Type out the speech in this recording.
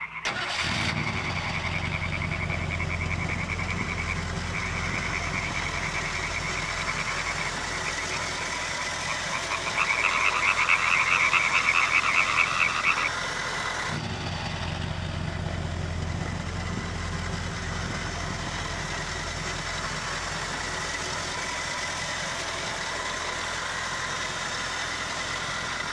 (no speech)